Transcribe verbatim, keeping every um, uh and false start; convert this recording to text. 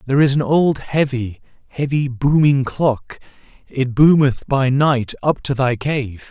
There is an old heavy, heavy booming clock. It boometh by night up to thy cave.